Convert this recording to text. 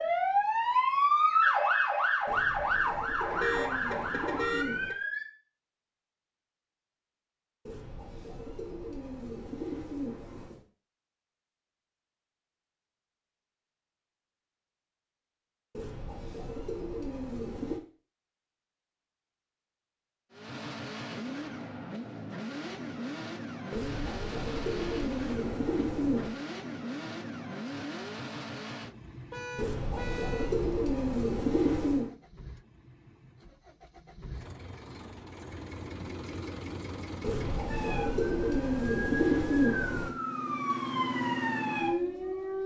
(no speech)